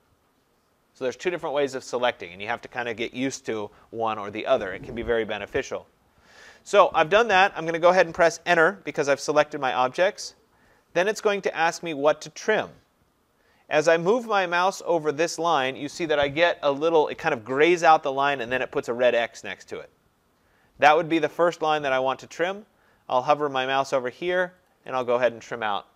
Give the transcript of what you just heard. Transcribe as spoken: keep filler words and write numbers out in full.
So there's two different ways of selecting, and you have to kind of get used to one or the other. It can be very beneficial. So I've done that. I'm going to go ahead and press Enter because I've selected my objects. Then it's going to ask me what to trim. As I move my mouse over this line, you see that I get a little, it kind of grays out the line and then it puts a red X next to it. That would be the first line that I want to trim. I'll hover my mouse over here and I'll go ahead and trim out